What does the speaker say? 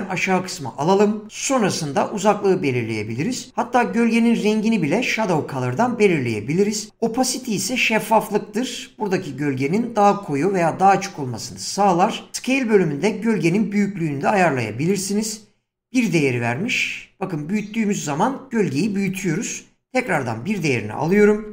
aşağı kısmı alalım. Sonrasında uzaklığı belirleyebiliriz. Hatta gölgenin rengini bile Shadow Color'dan belirleyebiliriz. Opacity ise şeffaflıktır. Buradaki gölgenin daha koyu veya daha açık olmasını sağlar. Scale bölümünde gölgenin büyüklüğünü de ayarlayabilirsiniz. Bir değeri vermiş. Bakın büyüttüğümüz zaman gölgeyi büyütüyoruz. Tekrardan bir değerini alıyorum.